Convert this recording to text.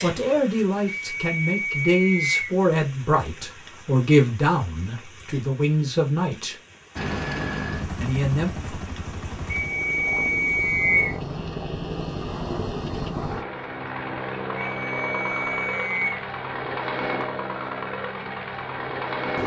Whate'er delight can make day's forehead bright, Or give down to the wings of night. Many a nymph